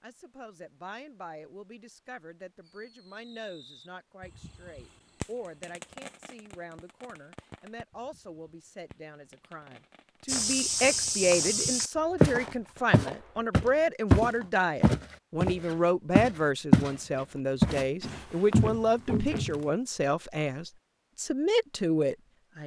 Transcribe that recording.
I suppose that by and by it will be discovered that the bridge of my nose is not quite straight, or that I can't see round the corner, and that also will be set down as a crime. To be expiated in solitary confinement on a bread and water diet. One even wrote bad verses oneself in those days, in which one loved to picture oneself as, submit to it.